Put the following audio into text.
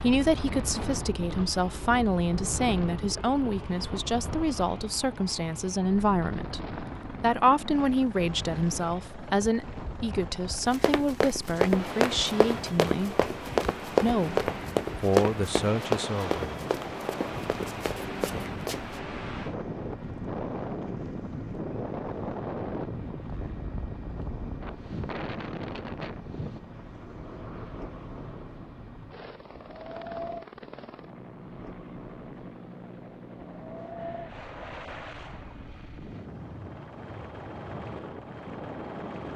He knew that he could sophisticate himself finally into saying that his own weakness was just the result of circumstances and environment. That often when he raged at himself, as an egotist, something would whisper ingratiatingly, "No, for the search is over."